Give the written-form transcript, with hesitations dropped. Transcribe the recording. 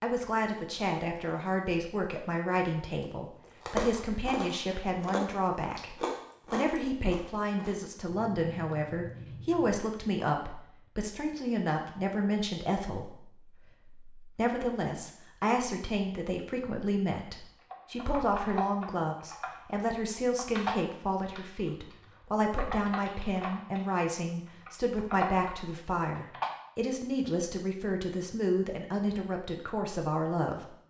I was glad of a chat after a hard day's work at my writing table, but his companionship had one drawback. Whenever he paid flying visits to London, however, he always looked me up, but strangely enough never mentioned Ethel. Nevertheless, I ascertained that they frequently met. She pulled off her long gloves and let her sealskin cape fall at her feet, while I put down my pen and, rising, stood with my back to the fire. It is needless to refer to the smooth and uninterrupted course of our love.